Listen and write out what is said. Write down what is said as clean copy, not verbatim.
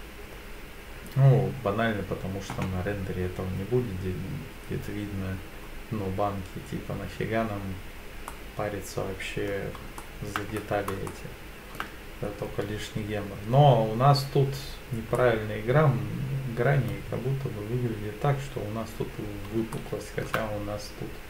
Ну, банально, потому что на рендере этого не будет, где-то видно, ну, банки, типа, нафига нам париться вообще за детали эти. Это только лишний гемор. Но у нас тут неправильная грани, как будто бы выглядит так, что у нас тут выпуклость, хотя у нас тут